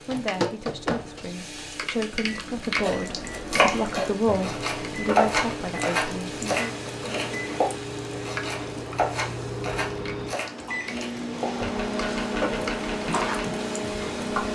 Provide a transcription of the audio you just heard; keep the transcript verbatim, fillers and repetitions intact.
One day he touched an offspring, which opened not a board, but a block of the wall, and he went off by that opening.